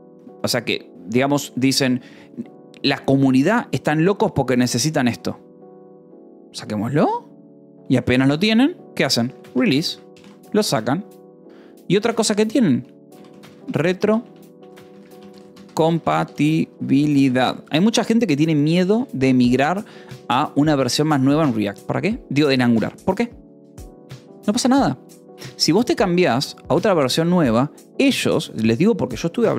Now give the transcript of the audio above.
O sea que, digamos, dicen, la comunidad están locos porque necesitan esto. Saquémoslo. Y apenas lo tienen, ¿qué hacen? Release. Lo sacan. Y otra cosa que tienen, retrocompatibilidad. Hay mucha gente que tiene miedo de migrar a una versión más nueva en React. ¿Para qué? Digo, en Angular. ¿Por qué? No pasa nada. Si vos te cambiás a otra versión nueva, ellos, les digo porque yo estuve